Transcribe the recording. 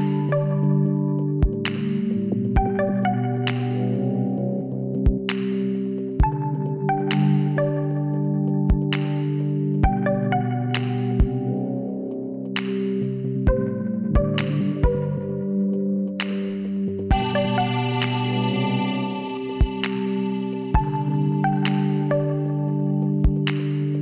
(no speech)